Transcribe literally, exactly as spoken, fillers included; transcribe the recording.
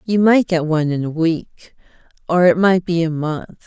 You might get one in a week, or it might be a month.